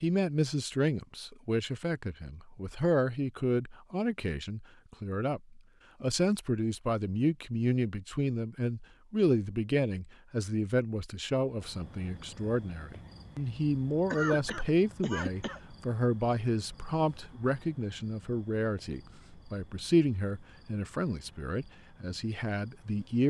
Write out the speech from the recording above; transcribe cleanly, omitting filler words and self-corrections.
He met Mrs. Stringham's, which affected him. With her he could, on occasion, clear it up. A sense produced by the mute communion between them, and really the beginning, as the event was to show, of something extraordinary. He more or less paved the way for her by his prompt recognition of her rarity, by preceding her in a friendly spirit, as he had the ear